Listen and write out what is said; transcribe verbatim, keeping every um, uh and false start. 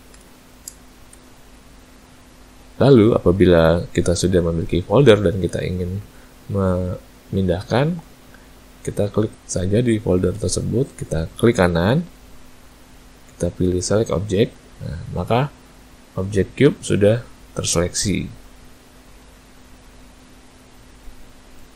Lalu apabila kita sudah memiliki folder dan kita ingin memindahkan, kita klik saja di folder tersebut, kita klik kanan, kita pilih select object, nah, maka objek cube sudah terseleksi.